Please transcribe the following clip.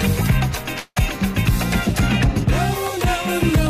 (no speech)